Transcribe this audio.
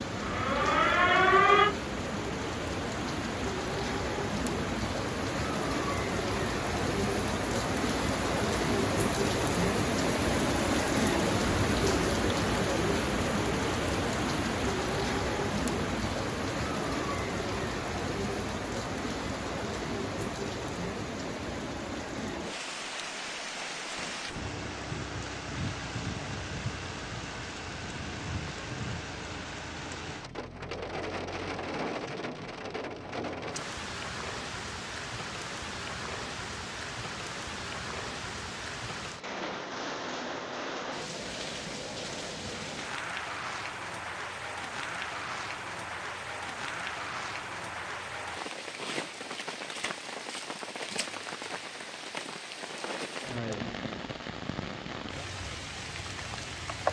(no speech)